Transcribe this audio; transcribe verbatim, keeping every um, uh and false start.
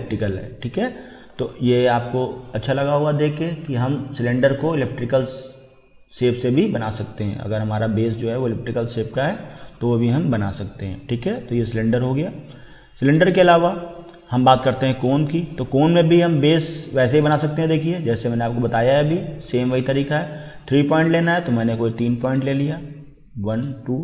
Electrical है, ठीक है। तो ये आपको अच्छा लगा होगा देख के कि हम सिलेंडर को इलेक्ट्रिकल शेप से भी बना सकते हैं। अगर हमारा बेस जो है वो इलेक्ट्रिकल शेप का है तो वो भी हम बना सकते हैं, ठीक है। तो ये सिलेंडर हो गया। सिलेंडर के अलावा हम बात करते हैं कोन की। तो कोन में भी हम बेस वैसे ही बना सकते हैं, देखिए जैसे मैंने आपको बताया है अभी, सेम वही तरीका है। थ्री पॉइंट लेना है तो मैंने कोई तीन पॉइंट ले लिया, वन टू